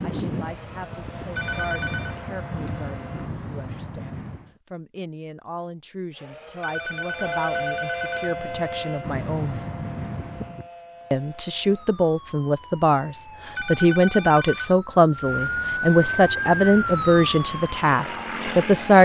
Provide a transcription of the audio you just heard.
I should like to have this place guarded, carefully guarded, you understand, from any and all intrusions till I can look about me and secure protection of my own. To shoot the bolts and lift the bars, but he went about it so clumsily and with such evident aversion to the task that the sergeant